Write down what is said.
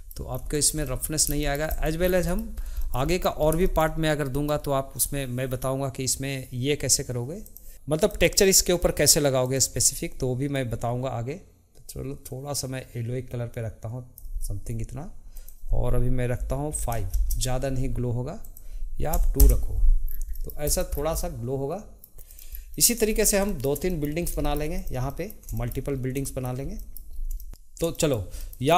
तो आपको इसमें रफनेस नहीं आएगा। एज वेल एज हम आगे का और भी पार्ट में अगर दूंगा तो आप उसमें मैं बताऊंगा कि इसमें ये कैसे करोगे, मतलब टेक्सचर इसके ऊपर कैसे लगाओगे स्पेसिफिक, तो वो भी मैं बताऊंगा आगे। तो चलो थोड़ा सा मैं येलोइक कलर पे रखता हूँ समथिंग इतना, और अभी मैं रखता हूँ 5, ज़्यादा नहीं ग्लो होगा, या आप 2 रखो तो ऐसा थोड़ा सा ग्लो होगा। इसी तरीके से हम 2-3 बिल्डिंग्स बना लेंगे, यहाँ पे मल्टीपल बिल्डिंग्स बना लेंगे। तो चलो या